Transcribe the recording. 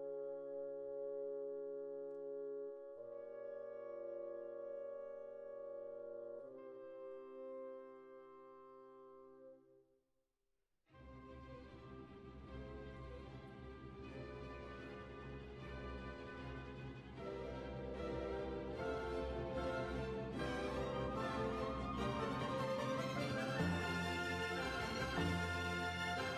(no speech)